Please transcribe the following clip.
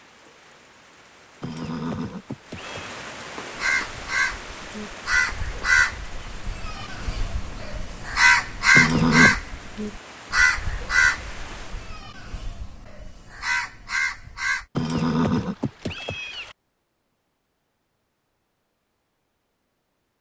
(no speech)